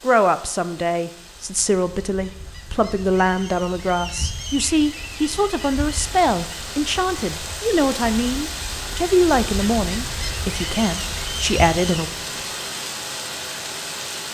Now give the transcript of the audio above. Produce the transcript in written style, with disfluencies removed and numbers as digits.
"Grow up someday," said Cyril bitterly, plumping the lamb down on the grass. "You see, he's sort of under a spell, enchanted. You know what I mean. Whatever you like in the morning, if you can," she added in a